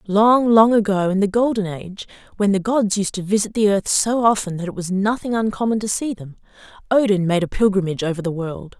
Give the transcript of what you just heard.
Long, long ago in the Golden Age, when the gods used to visit the earth so often that it was nothing uncommon to see them, Odin made a pilgrimage over the world.